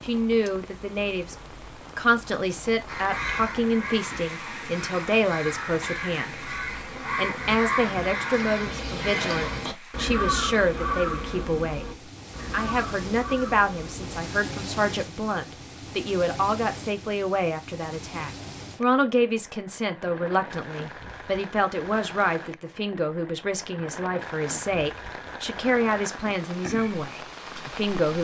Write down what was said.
she knew that the natives constantly sit up talking and feasting until daylight is close at hand, and as they had extra motives for vigilance, she was sure that they would keep away. "I have heard nothing about him since I heard from Sergeant Blunt that you had all got safely away after that attack." Ronald gave his consent, though reluctantly, but he felt it was right that the Fingo, who was risking his life for his sake, should carry out his plans in his own way. A Fingo who